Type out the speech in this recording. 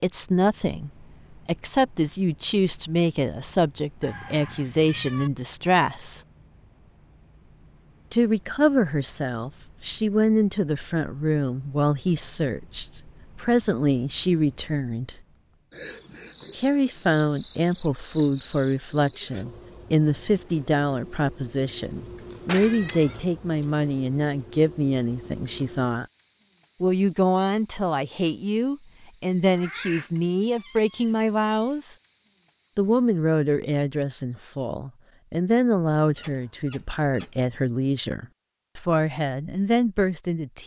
It's nothing, except as you choose to make it a subject of accusation and distress. To recover herself, she went into the front room while he searched. Presently, she returned. Carrie found ample food for reflection in the $50 proposition. Maybe they'd take my money and not give me anything, she thought. Will you go on till I hate you, and then accuse me of breaking my vows? The woman wrote her address in full, and then allowed her to depart at her leisure. Forehead, and then burst into tears.